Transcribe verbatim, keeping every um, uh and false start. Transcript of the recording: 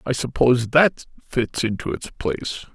I suppose that fits into its place.